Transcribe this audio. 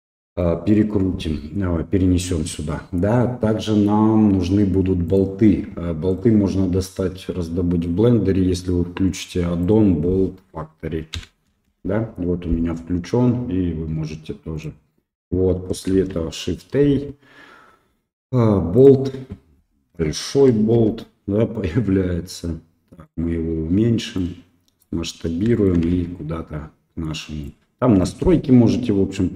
перенесем сюда. Да, также нам нужны будут болты. Болты можно достать, раздобыть в блендере, если вы включите аддон Bolt Factory. Да, вот у меня включен, и вы можете тоже. Вот, после этого Shift-A, болт, большой болт, да, появляется. Так, мы его уменьшим, масштабируем и куда-то к нашему. Там настройки можете, в общем,